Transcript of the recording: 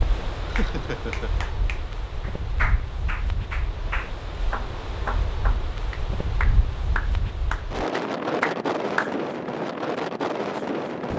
(no speech)